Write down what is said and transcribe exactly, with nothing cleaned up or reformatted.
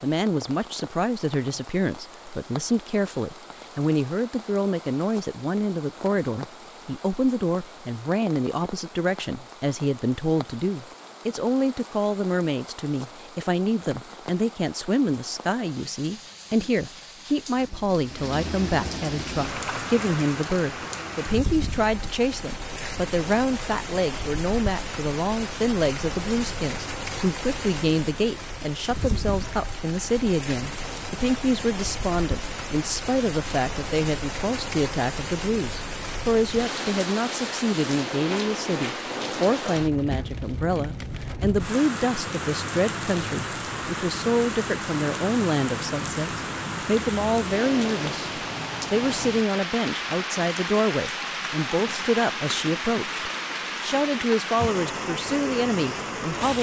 The man was much surprised at her disappearance, but listened carefully, and when he heard the girl make a noise at one end of the corridor, he opened the door and ran in the opposite direction, as he had been told to do. "It's only to call the mermaids to me, if I need them, and they can't swim in the sky, you see. And here, keep my Polly till I come back," added Trot, giving him the bird. The Pinkies tried to chase them, but their round, fat legs were no match for the long, thin legs of the Blueskins, who quickly gained the gate and shut themselves up in the city again. The Pinkies were despondent, in spite of the fact that they had repulsed the attack of the Blues, for as yet they had not succeeded in gaining the city or finding the Magic Umbrella, and the blue dusk of this dread country, which was so different from their own land of sunsets, made them all very nervous. They were sitting on a bench outside the doorway, and both stood up as she approached, shouted to his followers to pursue the enemy, and hobbled